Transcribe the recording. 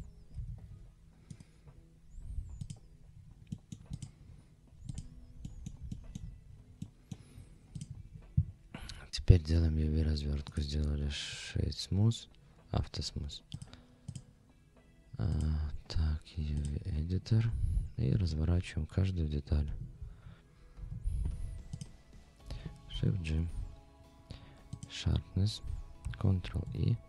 Теперь делаем UV развертку. Сделали Shade Smooth, Автосмус. Так, UV Editor. И разворачиваем каждую деталь. Shift G. Sharpness. Ctrl-E.